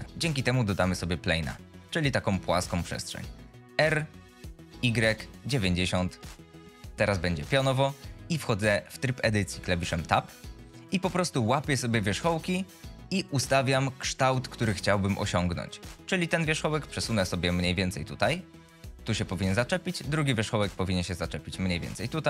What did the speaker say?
Dzięki temu dodamy sobie plane'a, czyli taką płaską przestrzeń. R, Y, 90, teraz będzie pionowo i wchodzę w tryb edycji klawiszem Tab i po prostu łapię sobie wierzchołki i ustawiam kształt, który chciałbym osiągnąć. Czyli ten wierzchołek przesunę sobie mniej więcej tutaj, tu się powinien zaczepić, drugi wierzchołek powinien się zaczepić mniej więcej tutaj.